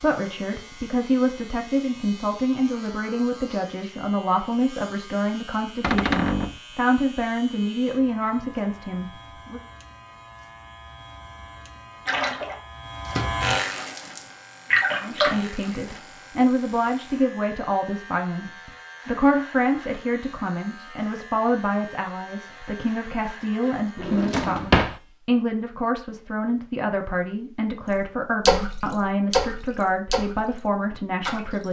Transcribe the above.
But Richard, because he was detected in consulting and deliberating with the judges on the lawfulness of restoring the Constitution, found his barons immediately in arms against him. And depainted, and was obliged to give way to all this violence. The court of France adhered to Clement, and was followed by its allies, the King of Castile and the King of Scotland. England, of course, was thrown into the other party, and declared for Urban, not lie in the strict regard paid by the former to national privilege.